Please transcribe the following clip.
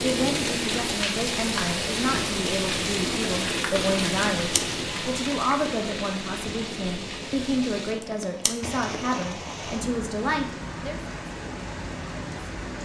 Even if he gets in a great empire, is not to be able to do evil before he dies, but to do all the good that one possibly can. He came to a great desert where he saw a cavern, and to his delight,